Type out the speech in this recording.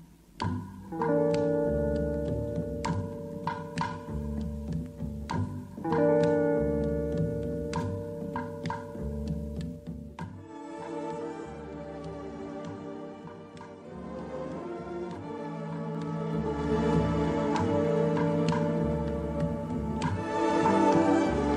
(no speech)